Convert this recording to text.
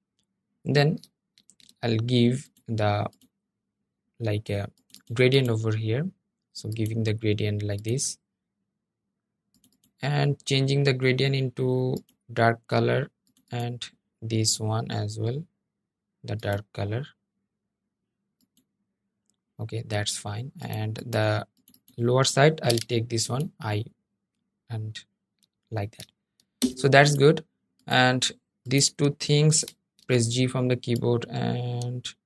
Then I'll give the like a gradient over here, so giving the gradient like this and changing the gradient into dark color, and this one as well, the dark color. Okay, that's fine. And the lower side I'll take this one I, and like that. So that's good. And these two things, press G from the keyboard and